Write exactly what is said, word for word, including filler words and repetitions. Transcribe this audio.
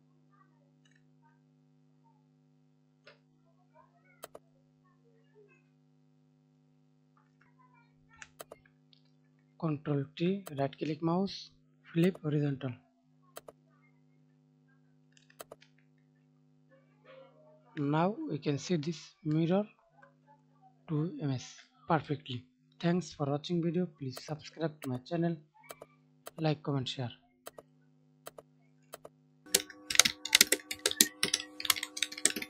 Control T, right click mouse, flip horizontal. Now we can see this mirror to image perfectly. Thanks for watching video. Please subscribe to my channel, like, comment, share.